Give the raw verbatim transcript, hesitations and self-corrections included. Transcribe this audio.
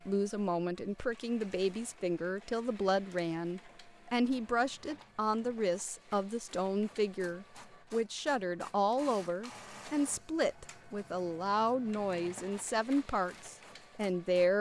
lose a moment in pricking the baby's finger till the blood ran, and he brushed it on the wrists of the stone figure, which shuddered all over and split with a loud noise in seven parts, and there